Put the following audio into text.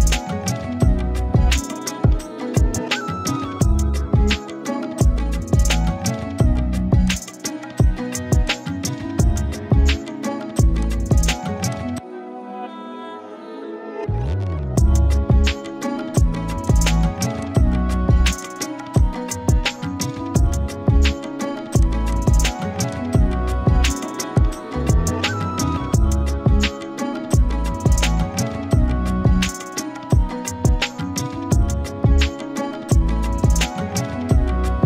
(no speech)